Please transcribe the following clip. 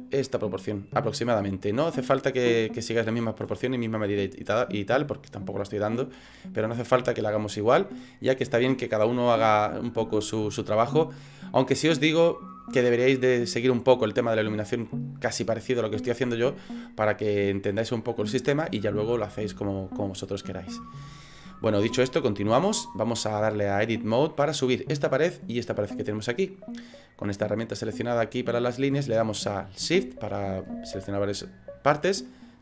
esta proporción, aproximadamente. No hace falta que sigas la misma proporción y misma medida y tal, porque tampoco la estoy dando, pero no hace falta que la hagamos igual, ya que está bien que cada uno haga un poco su trabajo, aunque sí os digo que deberíais de seguir un poco el tema de la iluminación casi parecido a lo que estoy haciendo yo, para que entendáis un poco el sistema y ya luego lo hacéis como vosotros queráis. Bueno, dicho esto, continuamos. Vamos a darle a Edit Mode para subir esta pared y esta pared que tenemos aquí. Con esta herramienta seleccionada aquí para las líneas, le damos a Shift para seleccionar varias partes.